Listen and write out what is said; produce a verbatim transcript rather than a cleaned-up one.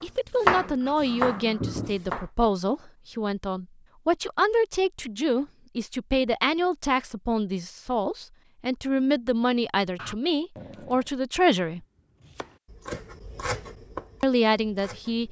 "If it will not annoy you again to state the proposal," he went on, "what you undertake to do is to pay the annual tax upon these souls, and to remit the money either to me or to the treasury," merely adding that he